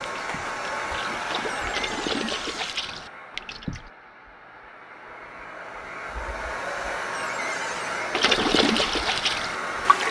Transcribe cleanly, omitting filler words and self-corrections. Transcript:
(no speech)